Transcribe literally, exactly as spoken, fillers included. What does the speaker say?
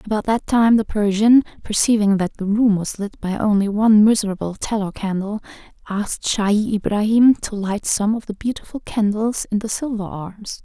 About that time the Persian, perceiving that the room was lit by only one miserable tallow candle, asked Shahi Ibrahim to light some of the beautiful candles in the silver arms.